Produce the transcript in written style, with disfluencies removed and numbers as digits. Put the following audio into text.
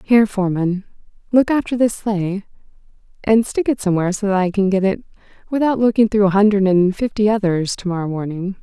Here, Foreman, look after this sleigh and stick it somewhere so that I can get it without looking through 150 others tomorrow morning.